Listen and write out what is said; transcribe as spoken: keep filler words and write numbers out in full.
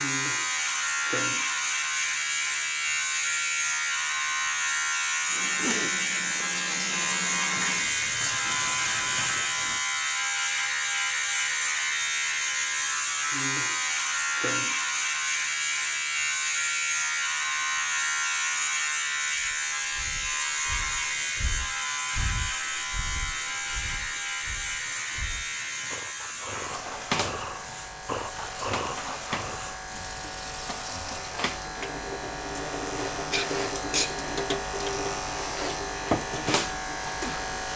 (no speech)